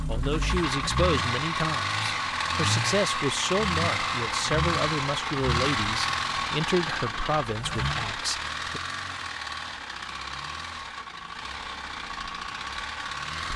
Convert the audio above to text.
although she was exposed many times. Her success was so marked that several other muscular ladies entered her province with acts.